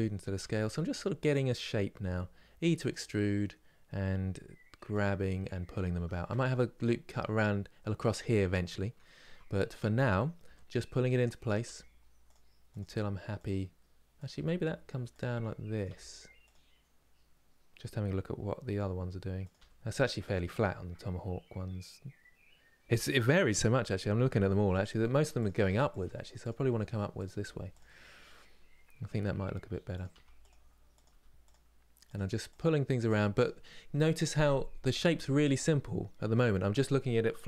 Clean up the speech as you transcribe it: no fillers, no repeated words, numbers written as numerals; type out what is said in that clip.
into the scale. So I'm just sort of getting a shape now. E to extrude and grabbing and pulling them about. I might have a loop cut around across here eventually, but for now, just pulling it into place until I'm happy. Actually, maybe that comes down like this. Just having a look at what the other ones are doing. That's actually fairly flat on the Tomahawk ones. It varies so much actually. I'm looking at them all actually. Most of them are going upwards actually, so I probably want to come upwards this way. I think that might look a bit better. And I'm just pulling things around, but notice how the shape's really simple at the moment. I'm just looking at it